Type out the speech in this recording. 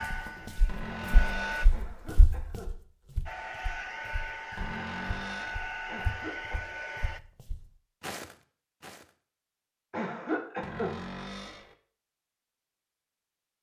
(no speech)